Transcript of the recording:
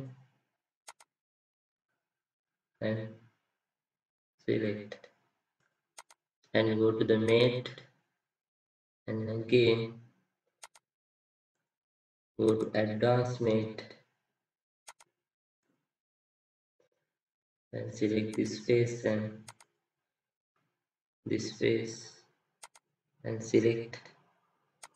and select, and you go to the mate, and again go to advanced mate and select this face and this face and select,